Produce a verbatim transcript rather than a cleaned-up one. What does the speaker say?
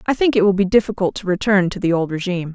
I think it will be difficult to return to the old regime.